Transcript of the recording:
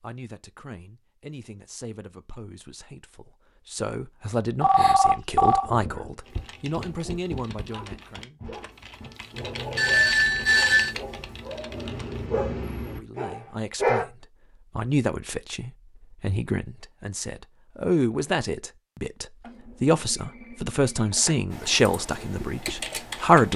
I knew that to Crane, anything that savoured of a pose was hateful. So, as I did not want to see him killed, I called. You're not impressing anyone by doing that, Crane. Where we lay, I explained. I knew that would fetch you. And he grinned and said, "Oh, was that it?" The officer, for the first time seeing the shell stuck in the breech, hurriedly